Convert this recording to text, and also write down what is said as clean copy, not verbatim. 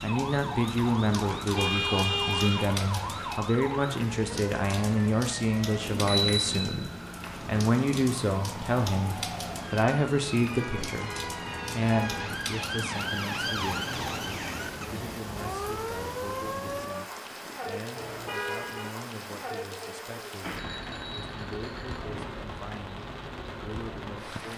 I need not bid you remember, Ludovico, resumed Emma, how very much interested I am in your seeing the Chevalier soon, and when you do so, tell him that I have received the picture, and, with the sentiments of you, and, without knowing of what he was suspected, was conveyed to the place of confinement, whither the most